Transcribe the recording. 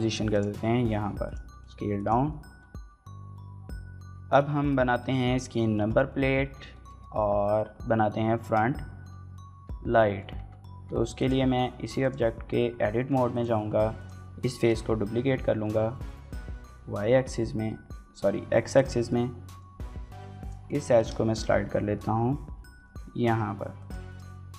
Position कर देते हैं यहाँ पर, स्केल डाउन। अब हम बनाते हैं इसकी नंबर प्लेट और बनाते हैं फ्रंट लाइट। तो उसके लिए मैं इसी ऑब्जेक्ट के एडिट मोड में जाऊंगा, इस फेस को डुप्लीकेट कर लूँगा एक्स एक्सिस में। इस एज को मैं स्लाइड कर लेता हूँ यहाँ पर,